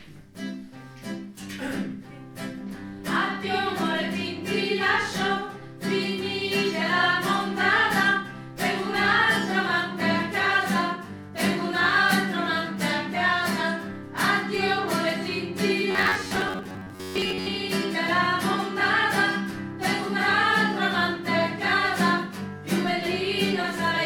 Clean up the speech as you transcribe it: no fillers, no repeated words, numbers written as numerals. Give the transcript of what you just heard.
(no speech)